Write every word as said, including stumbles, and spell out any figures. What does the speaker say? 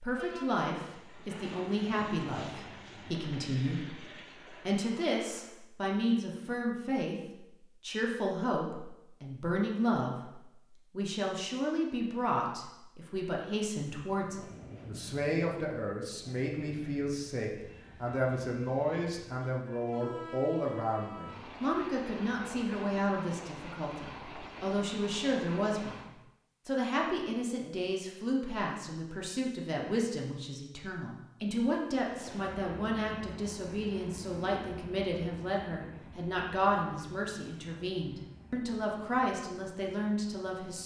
Perfect life is the only happy life, he continued. And to this, by means of firm faith, cheerful hope, and burning love, we shall surely be brought if we but hasten towards it. The sway of the earth made me feel sick, and there was a noise and a roar all around me. Monica could not see her way out of this difficulty, although she was sure there was one. So the happy innocent days flew past in the pursuit of that wisdom which is eternal. Into what depths might that one act of disobedience so lightly committed have led her, had not God in his mercy intervened? Learned to love Christ unless they learned to love his